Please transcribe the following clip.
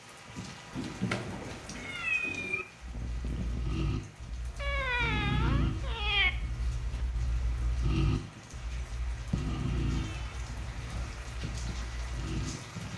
(no speech)